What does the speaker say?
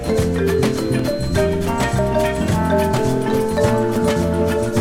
(no speech)